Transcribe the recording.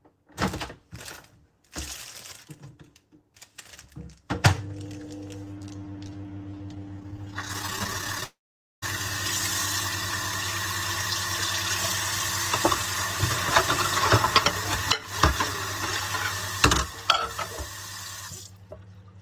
(no speech)